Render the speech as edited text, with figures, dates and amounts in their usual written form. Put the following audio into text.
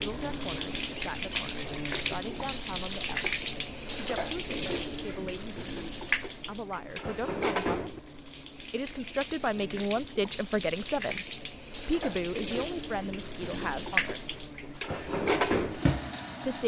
Move down corners, back the corners, sliding down time on the L. To get through the give a lady to sleep. I'm a liar, so don't tell me how. It is constructed by making 1 stitch and forgetting 7. Peekaboo is the only friend the mosquito has on Earth.